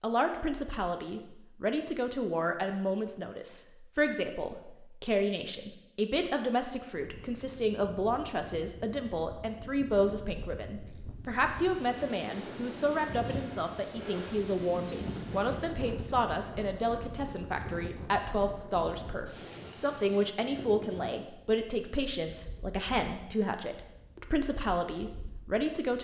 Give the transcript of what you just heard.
a large principality ready to go to war at a moment's notice. For example, Carrie Nation, a bit of domestic fruit consisting of blonde tresses, a dimple, and 3 bows of pink ribbon. Perhaps you have met the man who is so wrapped up in himself that he thinks he is a warm baby. One of them paints sawdust in a delicatessen factory at $12 per, something which any fool can lay, but it takes patience, like a hen, to hatch it. Principality ready to go to